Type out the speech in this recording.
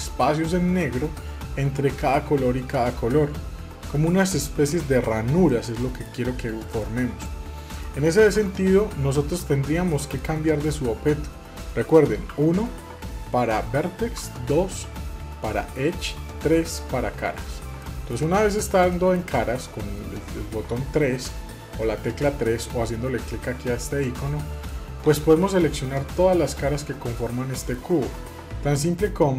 espacios en negro entre cada color y cada color, como unas especies de ranuras, es lo que quiero que formemos. En ese sentido, nosotros tendríamos que cambiar de su objeto. Recuerden, 1 para vertex, 2 para edge, 3 para caras. Entonces, una vez estando en caras con el botón 3 o la tecla 3 o haciéndole clic aquí a este icono, pues podemos seleccionar todas las caras que conforman este cubo. Tan simple como